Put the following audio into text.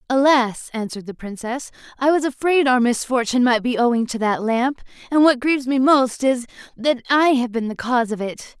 "Alas," answered the princess, "I was afraid our misfortune might be owing to that lamp, and what grieves me most is that I have been the cause of it.